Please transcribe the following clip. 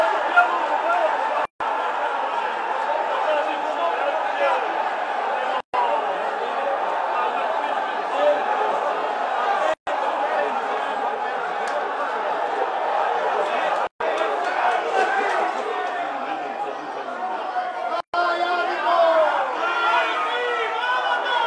(no speech)